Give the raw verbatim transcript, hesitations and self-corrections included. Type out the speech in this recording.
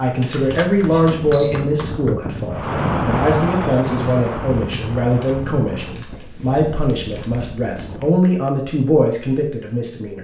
I consider every large boy in this school at fault, and as the offense is one of omission rather than commission, my punishment must rest only on the two boys convicted of misdemeanor.